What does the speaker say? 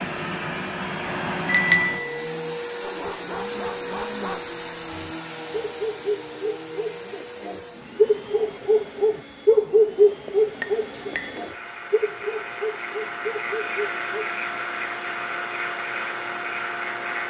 (no speech)